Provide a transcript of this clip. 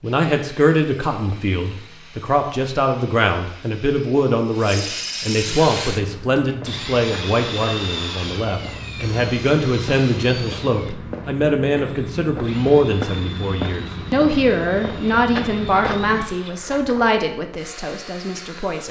When I had skirted a cotton field, the crop just out of the ground, and a bit of wood on the right, and a swamp with a splendid display of white water lilies on the left, and had begun to ascend the gentle slope, I met a man of considerably more than 74 years. No hearer, not even Bartle Massey, was so delighted with this toast as Mr. Poyser.